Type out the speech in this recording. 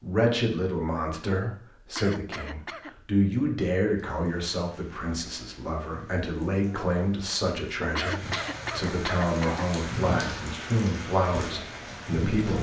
"Wretched little monster," said the king, "do you dare to call yourself the princess's lover and to lay claim to such a treasure?" So the town were hung with flags and strewn with flowers, and the people